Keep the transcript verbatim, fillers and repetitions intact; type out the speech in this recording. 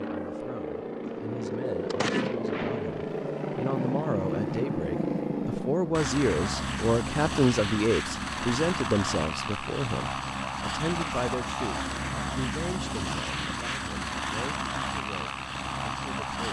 the throne, and his men also rose upon him. And on the morrow at daybreak, the four wazirs, or captains of the apes, presented themselves before him, attended by their troops, who ranged themselves about him, rope after rope, until the